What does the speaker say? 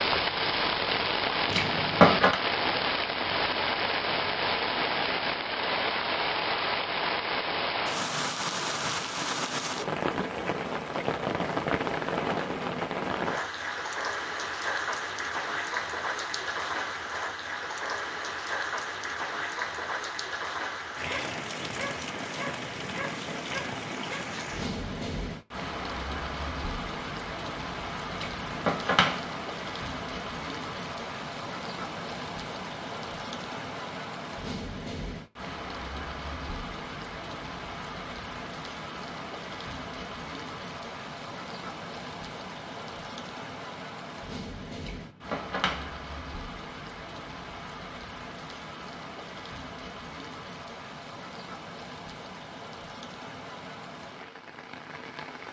(no speech)